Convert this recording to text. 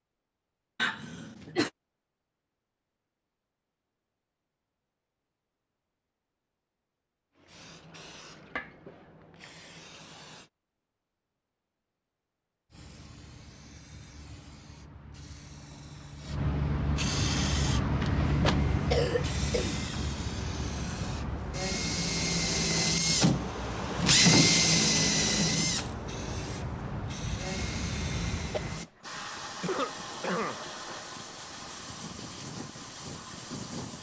(no speech)